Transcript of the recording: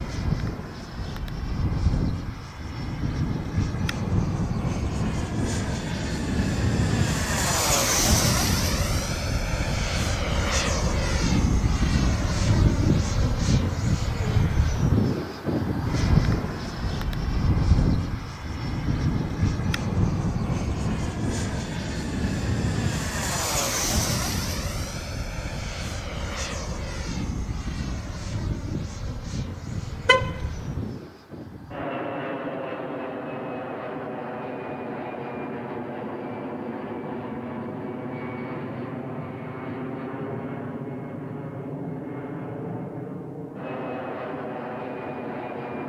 (no speech)